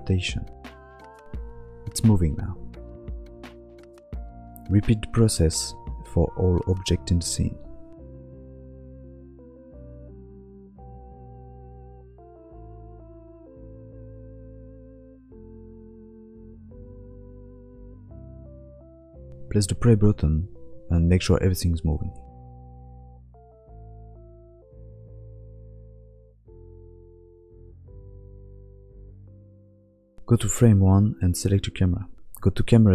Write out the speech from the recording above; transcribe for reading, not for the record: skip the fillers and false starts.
station. It's moving now. Repeat the process for all objects in the scene. Press the play button and make sure everything is moving. Go to frame 1 and select your camera. Go to camera